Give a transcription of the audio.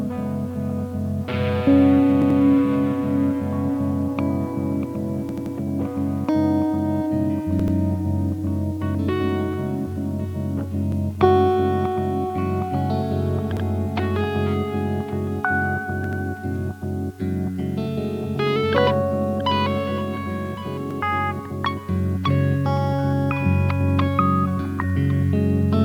(no speech)